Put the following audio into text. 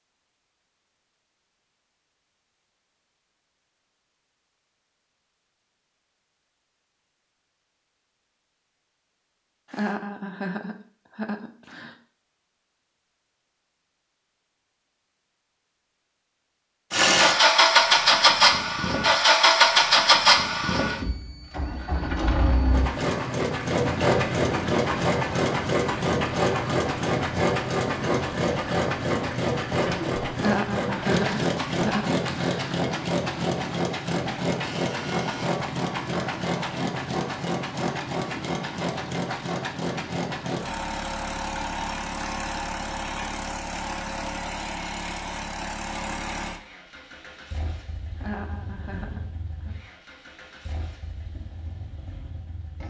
(no speech)